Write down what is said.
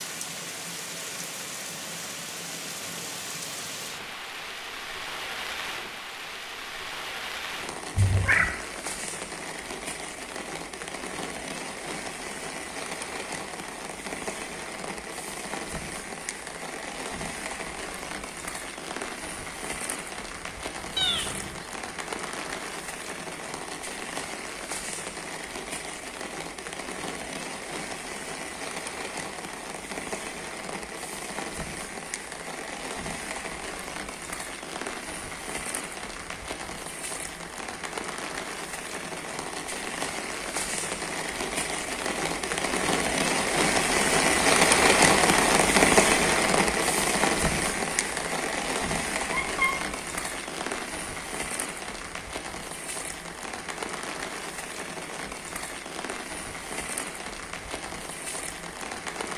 (no speech)